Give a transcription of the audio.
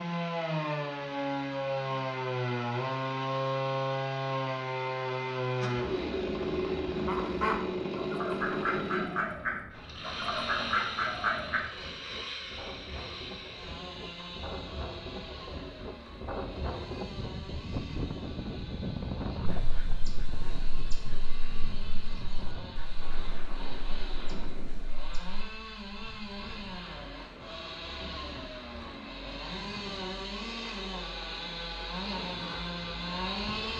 (no speech)